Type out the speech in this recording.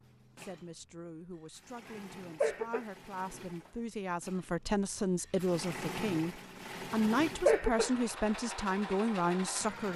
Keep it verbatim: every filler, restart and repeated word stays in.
said Miss Drew, who was struggling to inspire her class with enthusiasm for Tennyson's Idylls of the King. A knight was a person who spent his time going round succouring